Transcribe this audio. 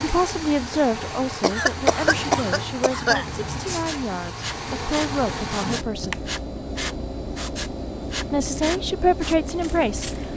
He possibly observed, also, that wherever she goes she wears about 69 yards of coiled rope upon her person. Necessary, she perpetrates an embrace.